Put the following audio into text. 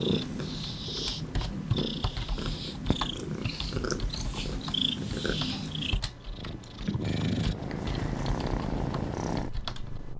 (no speech)